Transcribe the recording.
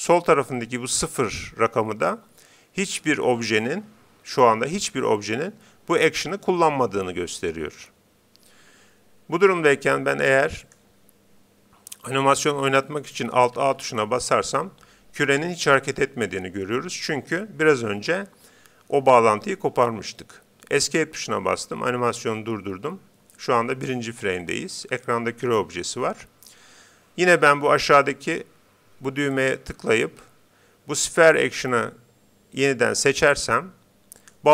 sol tarafındaki bu 0 rakamı da hiçbir objenin, şu anda hiçbir objenin bu action'ı kullanmadığını gösteriyor. Bu durumdayken ben eğer animasyon oynatmak için Alt A tuşuna basarsam kürenin hiç hareket etmediğini görüyoruz. Çünkü biraz önce o bağlantıyı koparmıştık. Escape tuşuna bastım, animasyonu durdurdum. Şu anda 1. frame'deyiz. Ekranda küre objesi var. Yine ben bu aşağıdaki bu düğmeye tıklayıp bu sphere action'ı yeniden seçersem